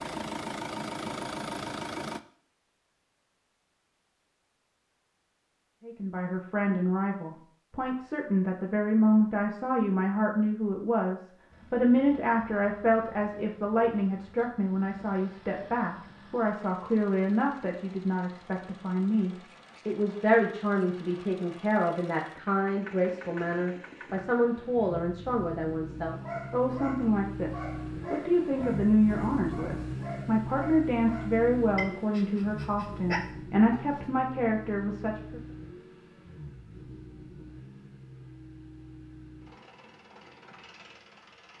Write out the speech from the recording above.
Taken by her friend and rival. Quite certain that the very moment I saw you my heart knew who it was, but a minute after I felt as if the lightning had struck me when I saw you step back, for I saw clearly enough that you did not expect to find me. It was very charming to be taken care of in that kind, graceful manner by someone taller and stronger than oneself. Oh, something like this. What do you think of the New Year honors list? My partner danced very well according to her costume, and I kept my character with such perfection.